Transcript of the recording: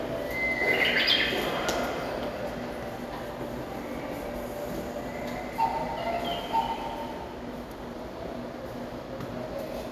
(no speech)